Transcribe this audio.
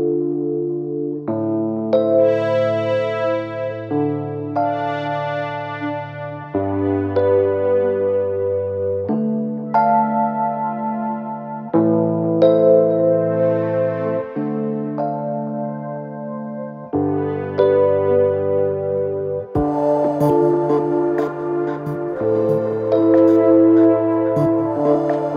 (no speech)